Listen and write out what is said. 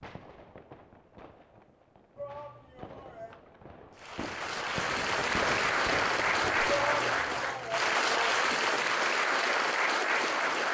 (no speech)